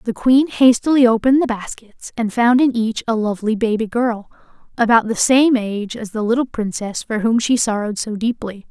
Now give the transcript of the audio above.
The queen hastily opened the baskets and found in each a lovely baby girl, about the same age as the little princess for whom she sorrowed so deeply.